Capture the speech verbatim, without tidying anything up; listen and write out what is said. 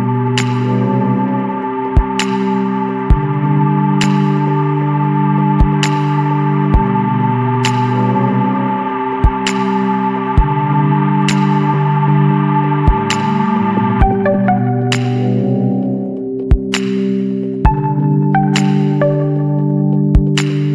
(no speech)